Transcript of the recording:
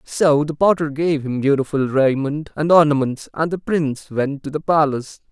So the potter gave him beautiful raiment and ornaments, and the prince went to the palace.